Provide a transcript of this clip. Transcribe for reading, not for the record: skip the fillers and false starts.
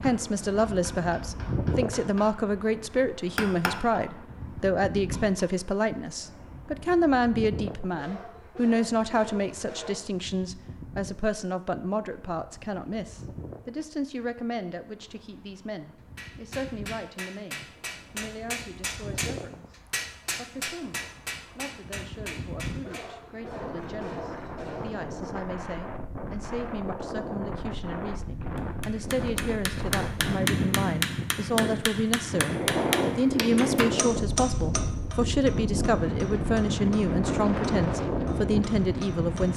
Hence Mr. Lovelace, perhaps, thinks it the mark of a great spirit to humour his pride, though at the expense of his politeness. But can the man be a deep man, who knows not how to make such distinctions as a person of but moderate parts cannot miss? The distance you recommend at which to keep these men is certainly right in the main. Familiarity destroys reverence. But with whom? Not with those surely who are prudent, grateful, and generous, the ice, as I may say, and save me much circumlocution and reasoning, and a steady adherence to that of my written mind is all that will be necessary. The interview must be as short as possible, for should it be discovered, it would furnish a new and strong pretence for the intended evil of whence